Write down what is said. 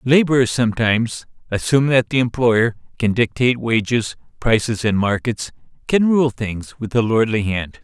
Laborers sometimes assume that the employer can dictate wages, prices, and markets, can rule things with a lordly hand.